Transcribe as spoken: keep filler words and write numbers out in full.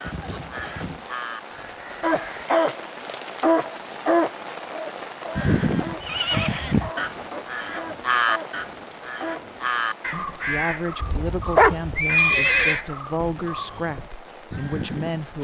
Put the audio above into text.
The average political campaign is just a vulgar scrap in which men who